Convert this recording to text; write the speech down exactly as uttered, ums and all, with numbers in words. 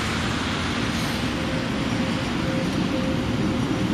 (no speech)